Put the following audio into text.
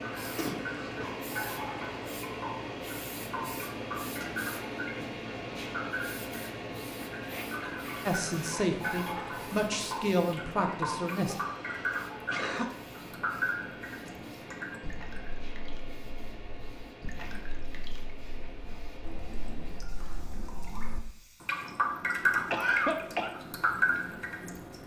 Tests in safety, much skill and practice are missed.